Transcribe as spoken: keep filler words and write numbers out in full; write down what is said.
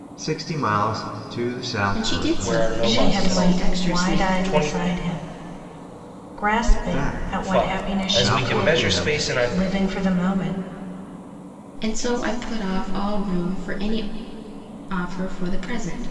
sixty miles to the south. And she did see. She had wide-eyed beside him, grasping at what happiness she as we can measure space and I'm living for the moment. And so I put off all room for any offer for the present.